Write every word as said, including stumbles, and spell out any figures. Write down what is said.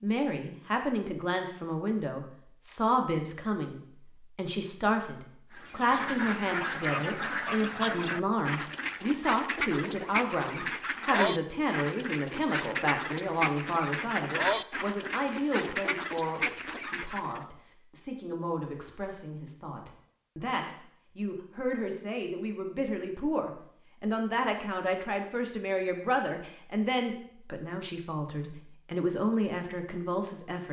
Mary, happening to glance from a window, saw Bibbs coming, and she started, clasping her hands together in a sudden alarm. We thought, too, that our run, having the tanneries and the chemical factory along the farther side of it, was an ideal place for He paused, seeking a mode of expressing his thought. "That you heard her say that we were bitterly poor, and on that account I tried first to marry your brother, and then " But now she faltered, and it was only after a convulsive effort